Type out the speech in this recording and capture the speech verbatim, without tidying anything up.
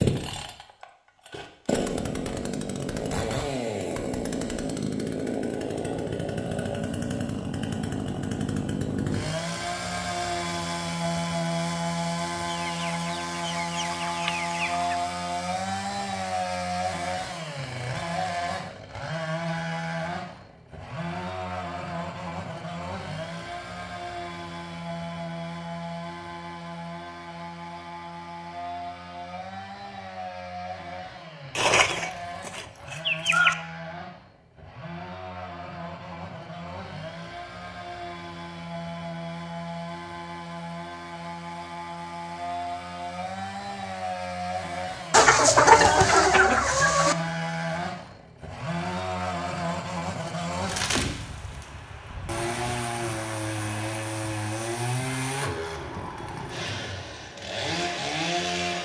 (no speech)